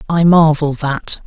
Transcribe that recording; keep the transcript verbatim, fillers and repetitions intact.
I marvel that